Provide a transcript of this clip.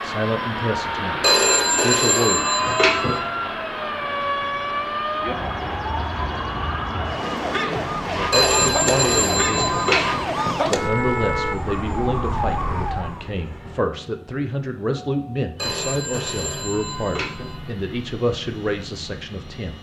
Silent intensity. Spiritual word. But nonetheless, would they be willing to fight when the time came? First, that 300 resolute men beside ourselves were required, and that each of us should raise a section of 10.